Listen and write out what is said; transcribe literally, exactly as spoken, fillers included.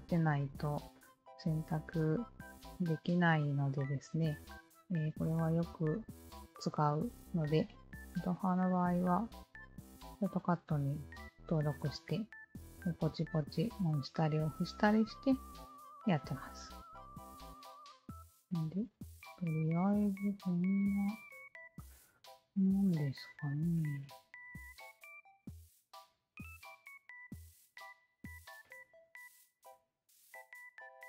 でないと選択できないのでですね、えー、これはよく使うので、ドハの場合はショートカットに登録して、ポチポチ押したり押したりしてやってます。なんで、とりあえずこんなもんですかね。